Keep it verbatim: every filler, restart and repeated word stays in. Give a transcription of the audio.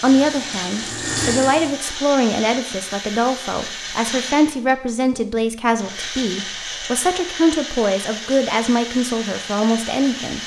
On the other hand, the delight of exploring an edifice like Udolpho, as her fancy represented Blaise Castle to be, was such a counterpoise of good as might console her for almost anything.